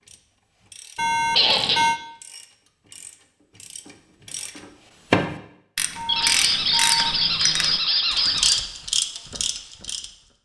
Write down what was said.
(no speech)